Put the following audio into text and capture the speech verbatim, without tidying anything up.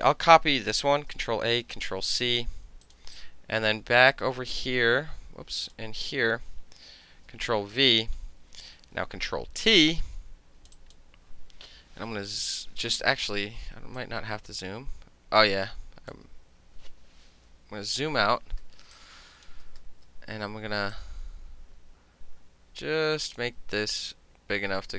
I'll copy this one, Control A, Control C, and then back over here, whoops, and here, Control V, now Control T, and I'm going to just actually, I might not have to zoom. Oh yeah, I'm, I'm going to zoom out, and I'm going to just make this big enough to